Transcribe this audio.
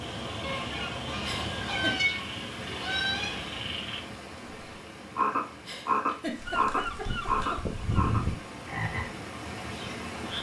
(no speech)